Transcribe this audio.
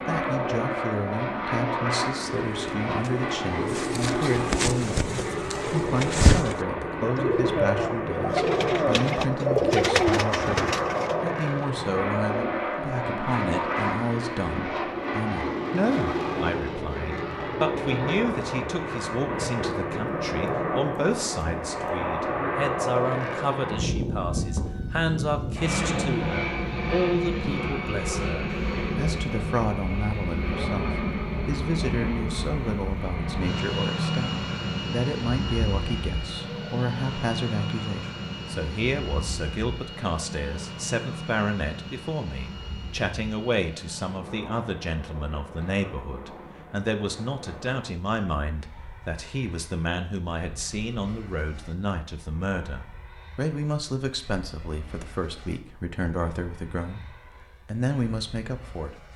That you jocularly tapped Mrs. Sliderskew under the chin and appeared before another, inclined to celebrate the close of his bachelor days by imprinting a kiss on her shoulder. I'll be more so when I look back upon it and all is done. No, I replied, but we knew that he took his walks into the country on both sides agreed. Heads are uncovered as she passes, hands are kissed to her, all the people bless her. As to the fraud on Madeline herself, his visitor knew so little about its nature or extent that it might be a lucky guess, or a haphazard accusation. So here was Sir Gilbert Carstairs, 7th Baronet, before me, chatting away to some of the other gentlemen of the neighbourhood, and there was not a doubt in my mind that he was the man whom I had seen on the road the night of the murder. "Right, we must live expensively for the first week," returned Arthur with a groan, "and then we must make up for it.